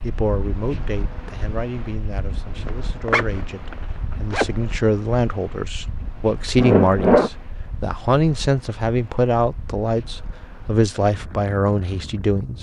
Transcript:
He bore a remote date, the handwriting being that of some solicitor or agent, and the signature of the landholders, while exceeding Marty's. That haunting sense of having put out the lights of his life by her own hasty doings.